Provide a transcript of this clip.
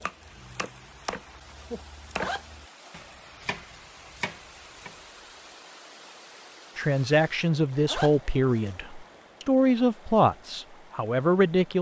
Transactions of this whole period. Stories of plots, however ridiculous